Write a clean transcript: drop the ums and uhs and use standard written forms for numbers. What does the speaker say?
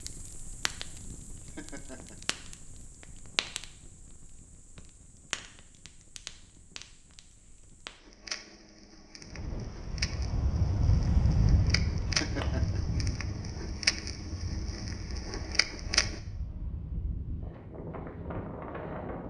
(no speech)